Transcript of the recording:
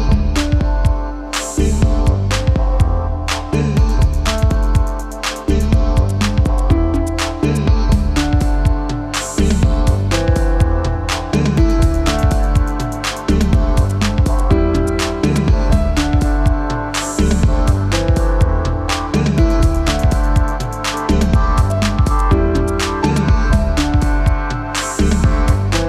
(no speech)